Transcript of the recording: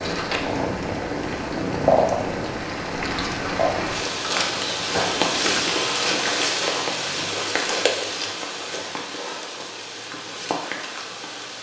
(no speech)